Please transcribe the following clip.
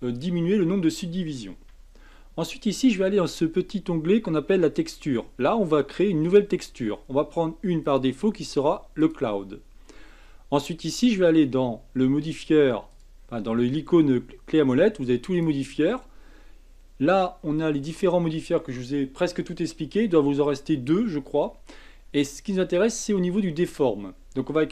diminuer le nombre de subdivisions. Ensuite ici, je vais aller dans ce petit onglet qu'on appelle la texture. Là, on va créer une nouvelle texture. On va prendre une par défaut qui sera le cloud. Ensuite ici, je vais aller dans le modifieur, dans l'icône clé à molette, vous avez tous les modifieurs. Là, on a les différents modifieurs que je vous ai presque tout expliqué. Il doit vous en rester 2, je crois. Et ce qui nous intéresse, c'est au niveau du déforme. Donc on va